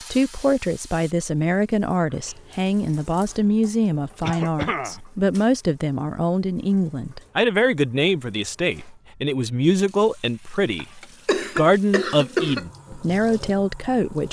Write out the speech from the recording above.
2 portraits by this American artist hang in the Boston Museum of Fine Arts, but most of them are owned in England. I had a very good name for the estate, and it was musical and pretty. Garden of Eden. Narrow-tailed coat which